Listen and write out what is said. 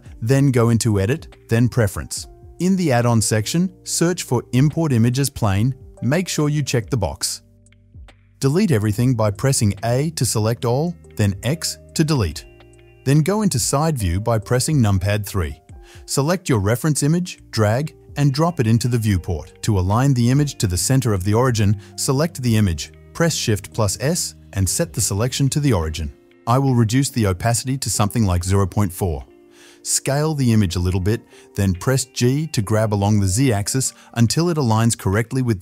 then go into Edit, then Preference. In the Add-on section, search for Import Image as Plain. Make sure you check the box. Delete everything by pressing A to select all, then X to delete. Then go into Side View by pressing Numpad 3. Select your reference image, drag, and drop it into the viewport. To align the image to the center of the origin, select the image, press Shift+S, and set the selection to the origin. I will reduce the opacity to something like 0.4. Scale the image a little bit, then press G to grab along the Z-axis until it aligns correctly with